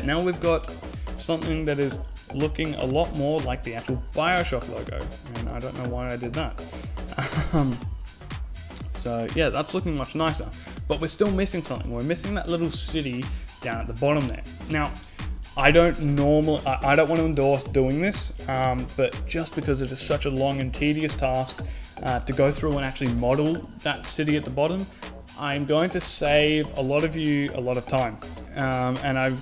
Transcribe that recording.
Now we've got something that is looking a lot more like the actual BioShock logo, and I don't know why I did that. So yeah, that's looking much nicer, but we're still missing something. We're missing that little city down at the bottom there. Now, I don't want to endorse doing this, but just because it is such a long and tedious task to go through and actually model that city at the bottom, I'm going to save a lot of you a lot of time. And I've